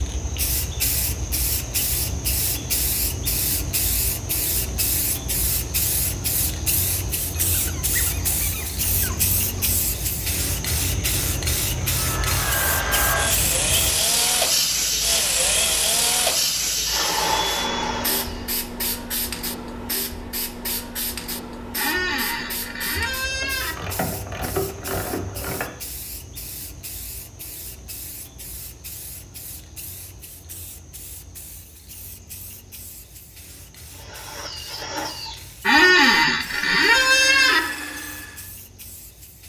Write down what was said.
(no speech)